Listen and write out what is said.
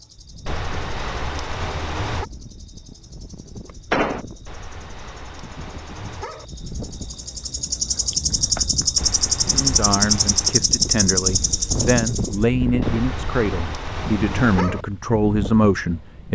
in his arms and kissed it tenderly. Then, laying it in its cradle, he determined to control his emotion